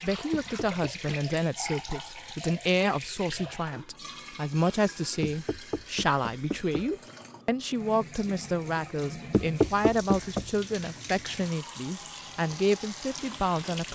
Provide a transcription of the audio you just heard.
Becky looked at her husband and then at Sir Puss with an air of saucy triumph, as much as to say, "Shall I betray you?" Then she walked to Mr. Raggles, inquired about his children affectionately, and gave him £50 on account.